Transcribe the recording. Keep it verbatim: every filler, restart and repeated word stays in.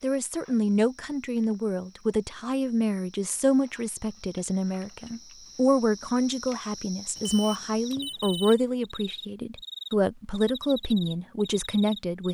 There is certainly no country in the world where the tie of marriage is so much respected as in America, or where conjugal happiness is more highly or worthily appreciated to a political opinion which is connected with